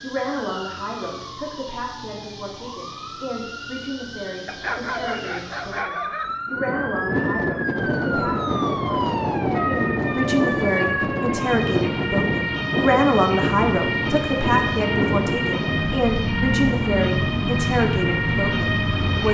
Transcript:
He ran along the high road, took the path he had before taken, and, reaching the ferry, interrogated the boatman. He ran along the high road, took the path he had before taken, and, reaching the ferry, interrogated the boatman. He ran along the high road, took the path he had before taken, and, reaching the ferry, interrogated the boatman.